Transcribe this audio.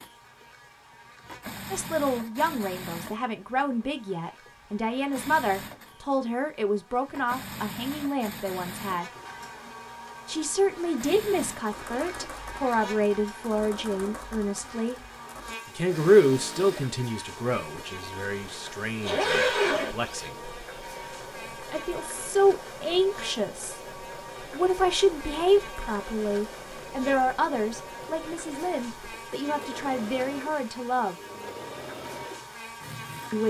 Just little young rainbows that haven't grown big yet, and Diana's mother told her it was broken off a hanging lamp they once had. She certainly did, Miss Cuthbert, corroborated Flora Jane earnestly. The kangaroo still continues to grow, which is very strange and perplexing. I feel so anxious. What if I shouldn't behave properly? And there are others, like Mrs. Lynde, that you have to try very hard to love.